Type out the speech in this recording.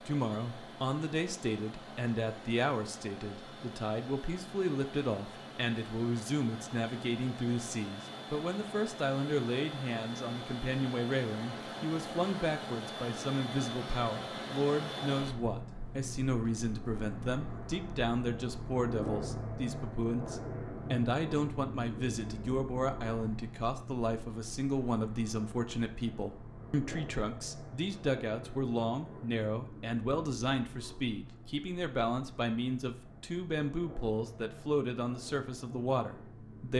Tomorrow, on the day stated, and at the hour stated, the tide will peacefully lift it off, and it will resume its navigating through the seas. But when the first islander laid hands on the companionway railing, he was flung backwards by some invisible power. Lord knows what. I see no reason to prevent them. Deep down they're just poor devils, these Papuans. And I don't want my visit to Urabora Island to cost the life of a single one of these unfortunate people. From tree trunks, these dugouts were long, narrow, and well designed for speed, keeping their balance by means of 2 bamboo poles that floated on the surface of the water. They